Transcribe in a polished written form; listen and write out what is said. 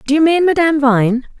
Do you mean Madame Vine?